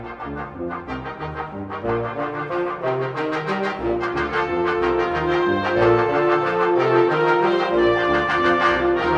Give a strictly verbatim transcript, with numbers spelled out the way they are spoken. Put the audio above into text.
(no speech)